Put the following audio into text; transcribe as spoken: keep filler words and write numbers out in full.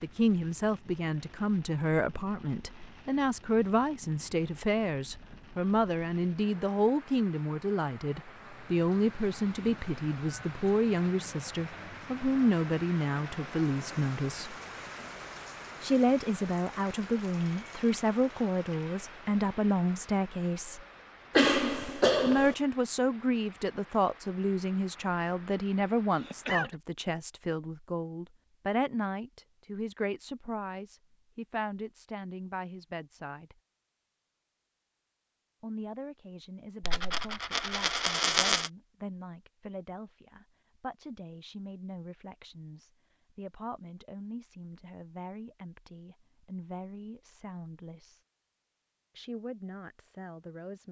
The king himself began to come to her apartment and ask her advice in state affairs. Her mother, and indeed the whole kingdom, were delighted. The only person to be pitied was the poor younger sister, of whom nobody now took the least notice. She led Isabel out of the room, through several corridors, and up a long staircase. The merchant was so grieved at the thoughts of losing his child that he never once thought of the chest filled with gold. But at night, to his great surprise, he found it standing by his bedside. On the other occasion Isabel had thought it less like Rome than like Philadelphia, but today she made no reflections. The apartment only seemed to her very empty and very soundless. She would not sell the rosemary.